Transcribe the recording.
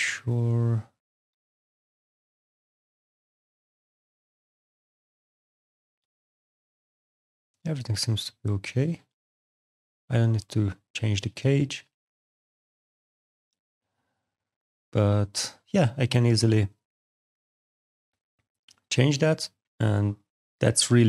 sure. Everything seems to be okay. I don't need to change the cage. But yeah, I can easily change that, and that's really